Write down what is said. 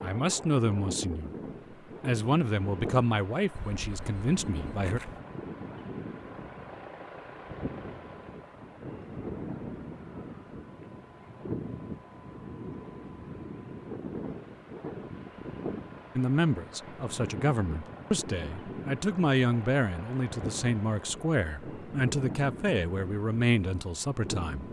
I must know them, Monsignor, as one of them will become my wife when she has convinced me by her... and the members of such a government. First day, I took my young baron only to the St. Mark's Square, and to the cafe where we remained until supper time.